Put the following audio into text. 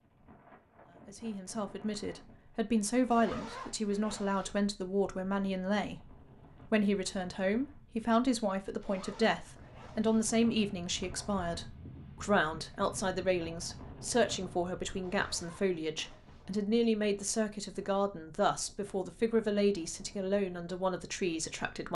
as he himself admitted, had been so violent that he was not allowed to enter the ward where Mannion lay. When he returned home, he found his wife at the point of death, and on the same evening she expired, drowned outside the railings, searching for her between gaps in the foliage, and had nearly made the circuit of the garden thus before the figure of a lady sitting alone under one of the trees attracted